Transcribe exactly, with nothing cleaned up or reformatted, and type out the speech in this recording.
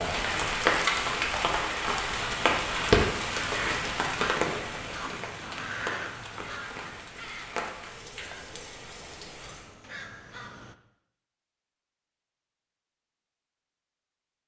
(no speech)